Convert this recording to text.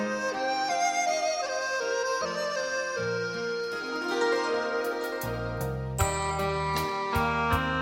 (no speech)